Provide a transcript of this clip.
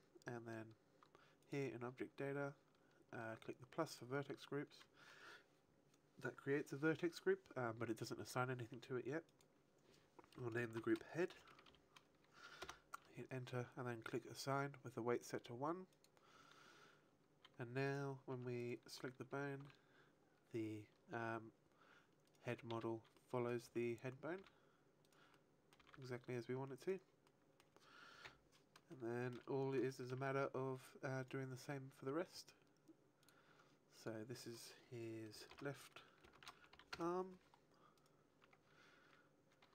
and then here in Object Data, click the plus for vertex groups. That creates a vertex group, but it doesn't assign anything to it yet. We'll name the group Head, hit enter, and then click Assign with the weight set to 1. And now when we select the bone, the head model follows the head bone exactly as we want it to. And then all it is a matter of doing the same for the rest. So this is his left arm,